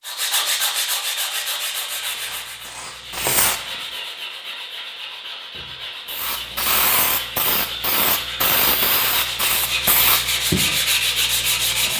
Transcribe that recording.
(no speech)